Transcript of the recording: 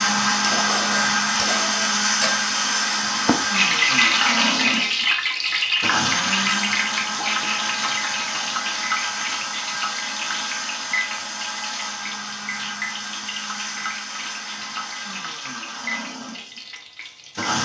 (no speech)